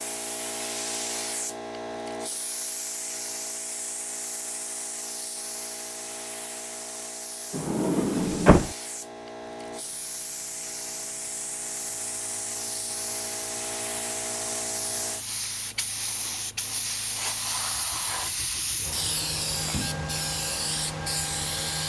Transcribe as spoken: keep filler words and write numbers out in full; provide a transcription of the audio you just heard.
(no speech)